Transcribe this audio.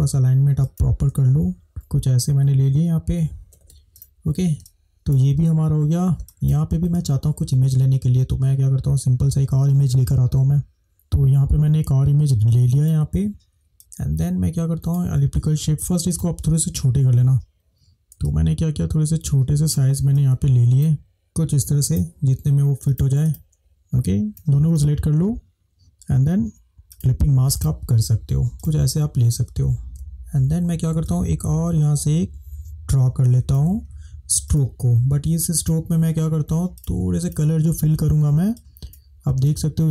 बस अलाइनमेंट आप प्रॉपर कर लो, कुछ ऐसे मैंने ले लिए यहाँ पे। ओके, तो ये भी हमारा हो गया। यहाँ पे भी मैं चाहता हूँ कुछ इमेज लेने के लिए, तो मैं क्या करता हूँ, सिंपल सा एक और इमेज लेकर आता हूँ मैं। तो यहाँ पे मैंने एक और इमेज ले लिया है यहाँ पे, एंड देन मैं क्या करता हूँ, एलिप्टिकल शेप। फर्स्ट इसको आप थोड़े से छोटे कर लेना। तो मैंने क्या किया, थोड़े से छोटे से साइज़ मैंने यहाँ पे ले लिए, कुछ इस तरह से जितने में वो फिट हो जाए। ओके, दोनों को सिलेक्ट कर लो एंड देन क्लिपिंग मास्क आप कर सकते हो, कुछ ऐसे आप ले सकते हो। एंड देन मैं क्या करता हूँ, एक और यहाँ से एक ड्रॉ कर लेता हूँ स्ट्रोक को, बट इस स्ट्रोक में मैं क्या करता हूँ, थोड़े से कलर जो फिल करूँगा मैं, आप देख सकते हो